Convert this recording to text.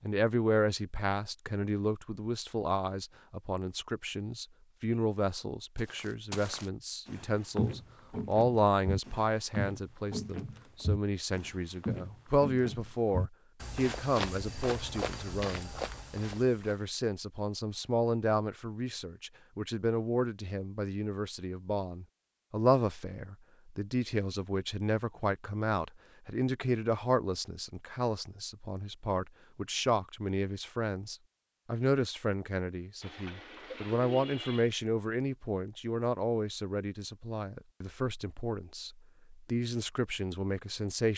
and everywhere as he passed Kennedy looked with wistful eyes upon inscriptions, funeral vessels, pictures, vestments, utensils, all lying as pious hands had placed them so many centuries ago. 12 years before, he had come as a poor student to Rome, and had lived ever since upon some small endowment for research which had been awarded to him by the University of Bonn. A love affair, the details of which had never quite come out, had indicated a heartlessness and callousness upon his part which shocked many of his friends. "I've noticed, friend Kennedy," said he, "that when I want information over any point, you are not always so ready to supply it. Of the first importance, these inscriptions will make a sensation